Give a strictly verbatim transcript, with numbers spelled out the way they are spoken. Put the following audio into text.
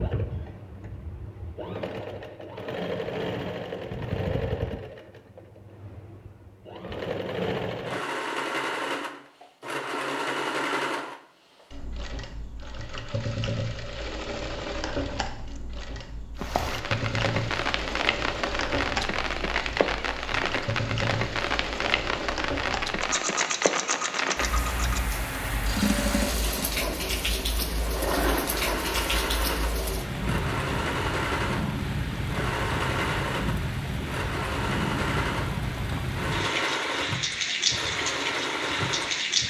(no speech)